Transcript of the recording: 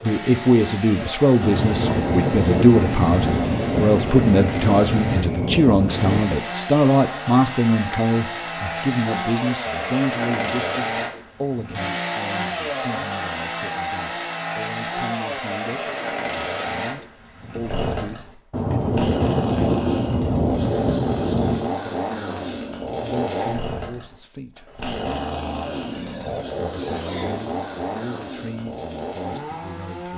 If we are to do the swell business, we'd better do it apart, or else put an advertisement into the Chiron Star that Starlight, Marsden and Co. are giving up business, going to leave the district, all accounts going to be sent on by a certain date. All criminal conduct Starlight, always did. Always tramp the horse's feet. Trees in the forest that we rode through.